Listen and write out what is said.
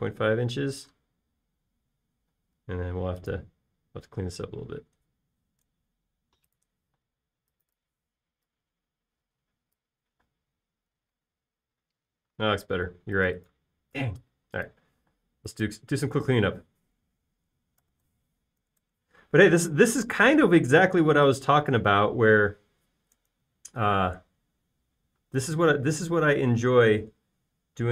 0.5 inches. And then we'll have to clean this up a little bit. That looks better. You're right. Dang. All right. Let's do some quick cleanup. But hey, this is kind of exactly what I was talking about, where this is what I enjoy